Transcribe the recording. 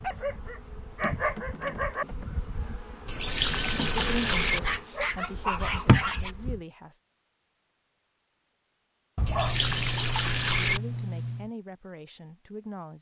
And to hear what Mrs. Putney really has willing to make any reparation to acknowledge